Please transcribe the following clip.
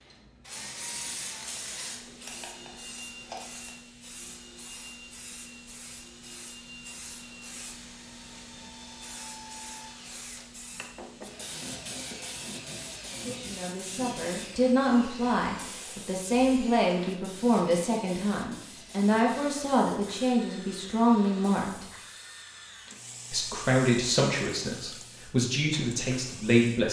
Of the supper did not imply that the same play would be performed a second time, and I foresaw that the changes would be strongly marked. This crowded sumptuousness was due to the taste of Lady Blessing.